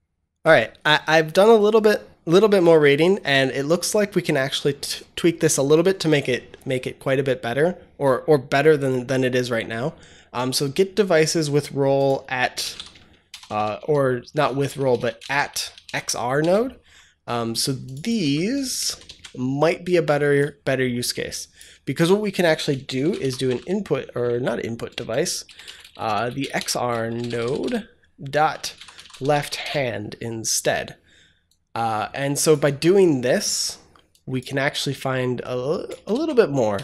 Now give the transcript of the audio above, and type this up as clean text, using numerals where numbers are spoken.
All right, I've done a little bit more reading, and it looks like we can actually tweak this a little bit to make it quite a bit better, or better than it is right now. So get devices with role at, or not with role, but at XR node. So these might be a better use case, because what we can actually do is do an input, or not input device, the XR node dot left hand instead. And so by doing this, we can actually find a little bit more.